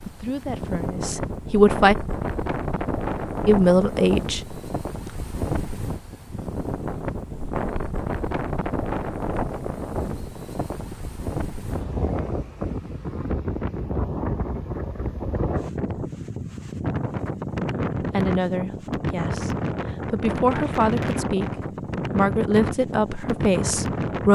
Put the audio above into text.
Through that furnace, he would find a middle age. And another, yes. But before her father could speak, Margaret lifted up her face,